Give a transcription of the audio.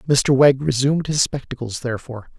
Mr. Wegg resumed his spectacles, therefore,